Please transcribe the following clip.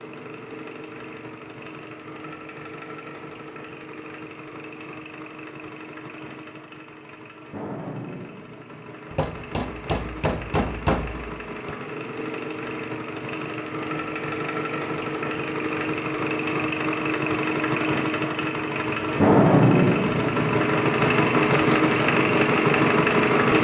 (no speech)